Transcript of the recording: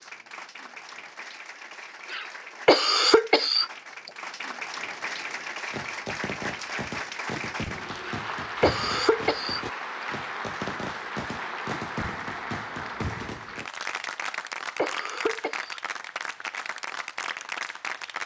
(no speech)